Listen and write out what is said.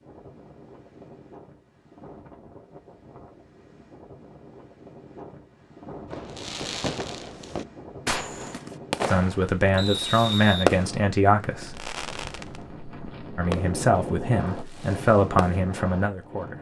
Sons with a band of strong men against Antiochus, arming himself with him, and fell upon him from another quarter.